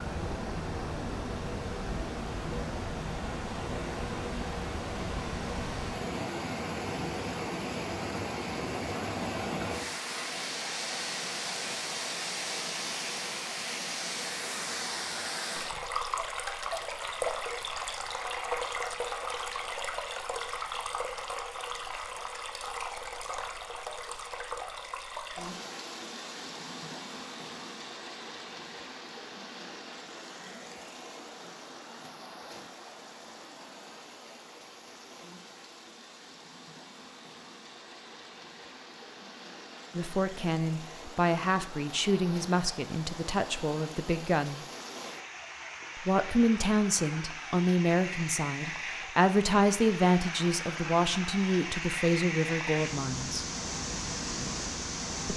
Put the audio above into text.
The fort cannon by a half-breed shooting his musket into the touch-hole of the big gun. Whatcom and Townsend, on the American side, advertised the advantages of the Washington route to the Fraser River gold mines.